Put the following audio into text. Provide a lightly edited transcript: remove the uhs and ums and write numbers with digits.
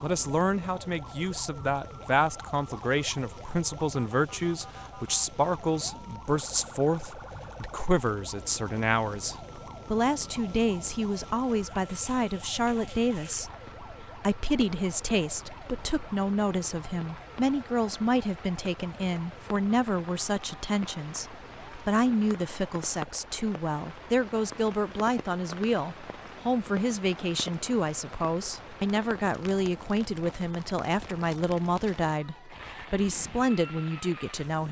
Let us learn how to make use of that vast conflagration of principles and virtues which sparkles, bursts forth, and quivers at certain hours. The last 2 days he was always by the side of Charlotte Davis. I pitied his taste, but took no notice of him. Many girls might have been taken in, for never were such attentions. But I knew the fickle sex too well. There goes Gilbert Blythe on his wheel. Home for his vacation too, I suppose. I never got really acquainted with him until after my little mother died. But he's splendid when you do get to know him.